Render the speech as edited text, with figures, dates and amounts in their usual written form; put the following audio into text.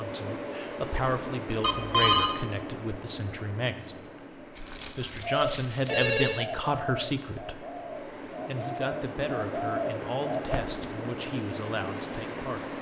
a powerfully built engraver connected with the Century magazine. Mr. Johnson had evidently caught her secret, and he got the better of her in all the tests in which he was allowed to take part.